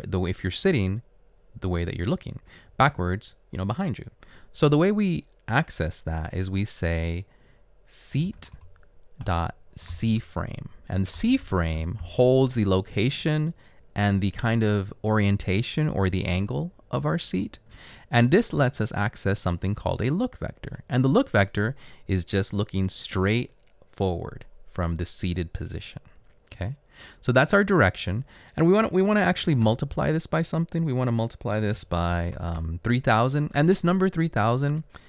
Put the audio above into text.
Though if you're sitting, the way that you're looking backwards, behind you. So the way we access that is we say seat.cframe, and cframe holds the location and the kind of orientation or the angle of our seat. And this lets us access something called a look vector. And the look vector is just looking straight forward from the seated position. Okay, so that's our direction. And we want to actually multiply this by something. We want to multiply this by 3000. And this number 3000